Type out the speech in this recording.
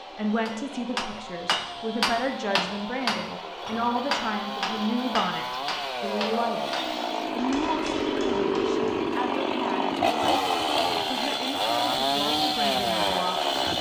and went to see the pictures with a better judge than Brandon, in all the triumph of her new bonnet, fully lighted. The most beautiful she ever had in her life, with her insides well to Brandon